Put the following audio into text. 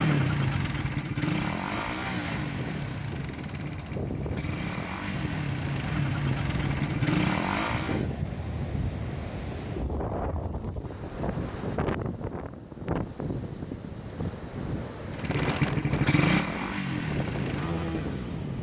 (no speech)